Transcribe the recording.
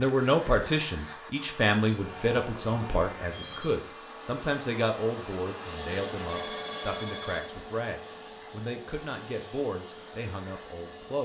There were no partitions. Each family would fit up its own part as it could. Sometimes they got old boards and nailed them up, stuffing the cracks with rags. When they could not get boards, they hung up old clothes.